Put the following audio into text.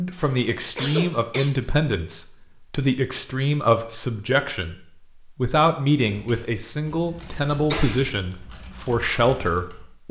from the extreme of independence to the extreme of subjection, without meeting with a single tenable position for shelter